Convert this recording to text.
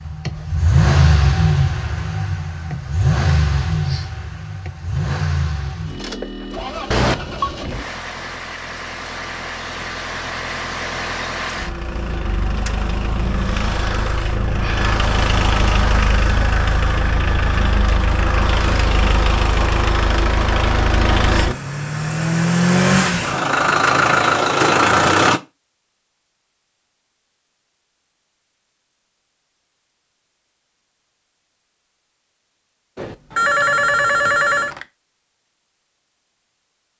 (no speech)